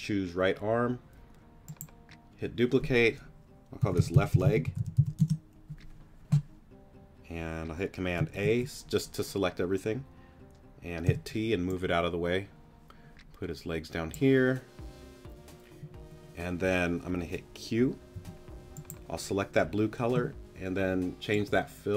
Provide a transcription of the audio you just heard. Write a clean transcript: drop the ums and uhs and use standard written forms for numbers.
choose right arm, hit duplicate. I'll call this left leg. And I'll hit Command A just to select everything. And hit T and move it out of the way. Put his legs down here. And then I'm going to hit Q. I'll select that blue color and then change that fill